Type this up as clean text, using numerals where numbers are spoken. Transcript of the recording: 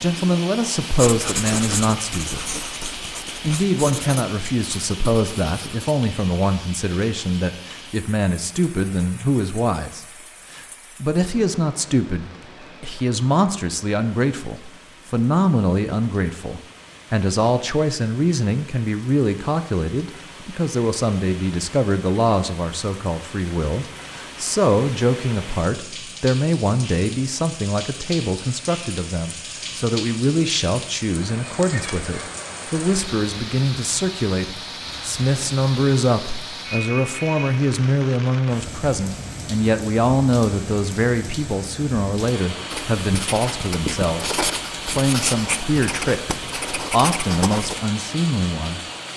Gentlemen, let us suppose that man is not stupid. Indeed, one cannot refuse to suppose that, if only from the one consideration that if man is stupid, then who is wise? But if he is not stupid, he is monstrously ungrateful, phenomenally ungrateful, and as all choice and reasoning can be really calculated, because there will someday be discovered the laws of our so-called free will, so, joking apart, there may one day be something like a table constructed of them, so that we really shall choose in accordance with it. The whisper is beginning to circulate. Smith's number is up. As a reformer, he is merely among those present, and yet we all know that those very people, sooner or later, have been false to themselves, playing some queer trick, often the most unseemly one.